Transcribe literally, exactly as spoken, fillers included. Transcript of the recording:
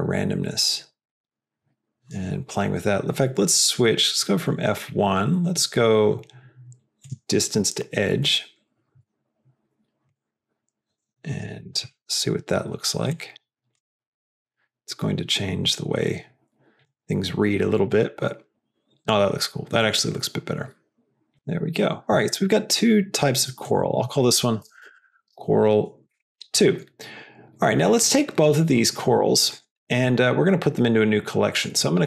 randomness. And playing with that. In fact, let's switch. Let's go from F one. Let's go distance to edge. And see what that looks like. It's going to change the way things read a little bit, but oh, that looks cool. That actually looks a bit better. There we go. All right, so we've got two types of coral. I'll call this one coral two. All right, now let's take both of these corals and uh, we're going to put them into a new collection. So I'm going